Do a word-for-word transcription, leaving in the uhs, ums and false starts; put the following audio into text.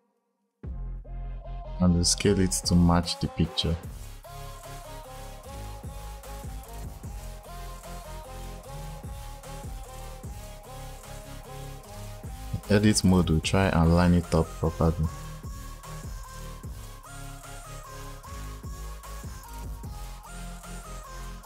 and we scale it to match the picture. Edit mode will try and line it up properly.